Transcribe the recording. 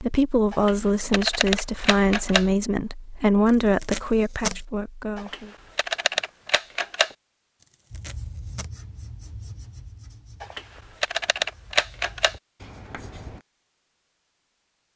The people of Oz listened to this defiance in amazement, and wonder at the queer patchwork girl who...